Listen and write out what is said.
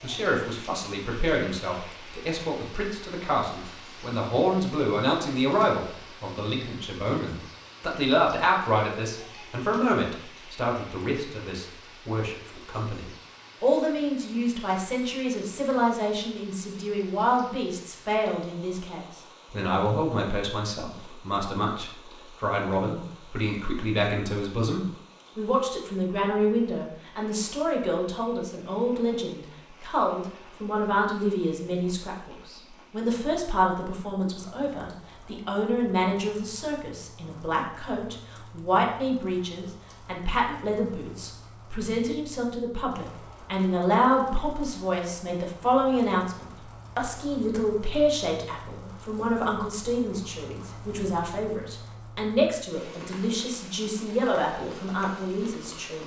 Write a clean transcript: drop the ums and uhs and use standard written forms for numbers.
The Sheriff was fussily preparing himself to escort the Prince to the castle when the horns blew, announcing the arrival of the Lincolnshire bowmen. Dudley laughed outright at this, and for a moment startled the rest of this worshipful company. All the means used by centuries of civilization in subduing wild beasts failed in this case. Then I will hold my post myself, Master Much, cried Robin, putting it quickly back into his bosom. We watched it from the granary window, and the story girl told us an old legend, culled from one of Aunt Olivia's many scrapbooks. When the first part of the performance was over, the owner and manager of the circus, in a black coat, white knee breeches, and patent leather boots, presented himself to the public, and in a loud, pompous voice made the following announcement. A dusky little pear-shaped apple from one of Uncle Stephen's trees, which was our favourite, and next to it a delicious, juicy yellow apple from Aunt Louisa's tree.